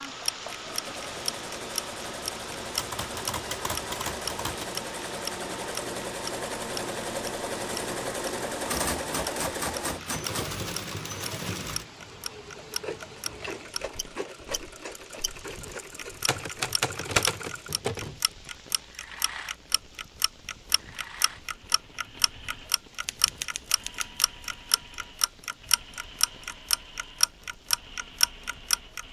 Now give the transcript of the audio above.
(no speech)